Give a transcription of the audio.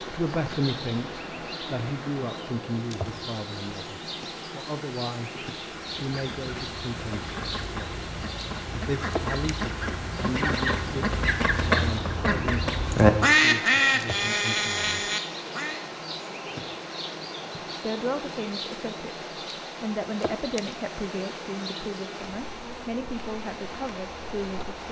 Robatamy thinks that he grew up thinking he was his father's mother, but otherwise he may go to contention. This Alicia There dwelt a famous ascetic, and that when the epidemic had prevailed during the previous summer, many people had recovered through his